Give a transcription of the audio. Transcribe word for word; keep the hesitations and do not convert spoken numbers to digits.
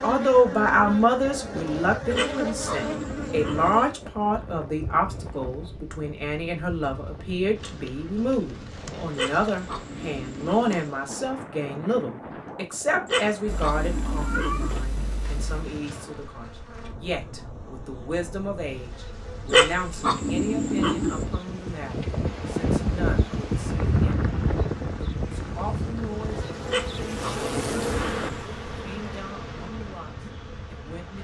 Although by our mother's reluctant consent, a large part of the obstacles between Annie and her lover appeared to be removed. On the other hand, Lorna and myself gained little, except as regarded comfort of mind and some ease to the conscience. Yet, with the wisdom of age, renouncing any opinion upon the matter, since none would see the end. The most awful noise and being down on the rocks, it went